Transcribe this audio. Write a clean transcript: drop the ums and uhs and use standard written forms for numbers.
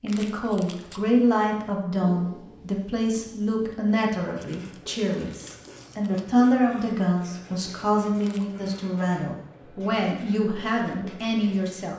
In the cold, grey light of dawn the place looked unutterably cheerless, and the thunder of the guns was causing the windows to rattle, when you haven't any yourself.